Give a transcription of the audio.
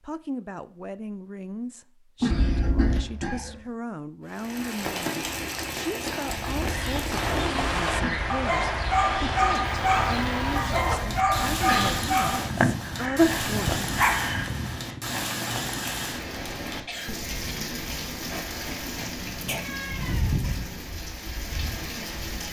Talking about wedding rings, she twisted her own round and round. She's got all sorts of things in hers, the date and the initials and other things.